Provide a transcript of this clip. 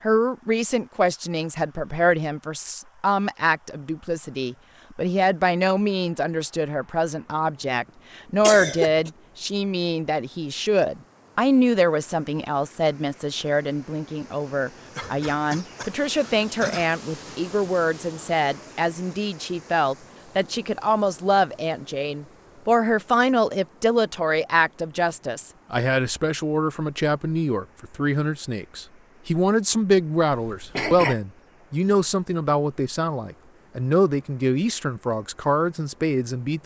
Her recent questionings had prepared him for some act of duplicity, but he had by no means understood her present object, nor did she mean that he should. "I knew there was something else," said Mrs. Sheridan, blinking over a yawn. Patricia thanked her aunt with eager words and said, as indeed she felt, that she could almost love Aunt Jane for her final, if dilatory, act of justice. "I had a special order from a chap in New York for 300 snakes. He wanted some big rattlers. Well then, you know something about what they sound like, and know they can give Eastern frogs cards and spades and beat